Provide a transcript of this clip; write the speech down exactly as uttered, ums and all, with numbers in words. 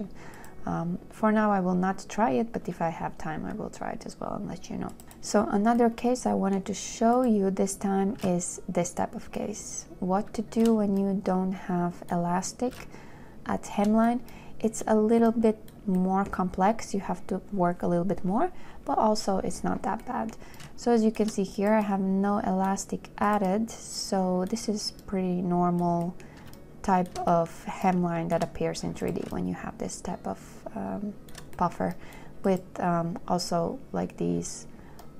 Um, for now I will not try it, but if I have time I will try it as well and let you know. So another case I wanted to show you this time is this type of case. What to do when you don't have elastic at hemline. It's a little bit more complex, you have to work a little bit more, but also it's not that bad. So as you can see here, I have no elastic added, so this is pretty normal type of hemline that appears in three D when you have this type of um, puffer with um, also like these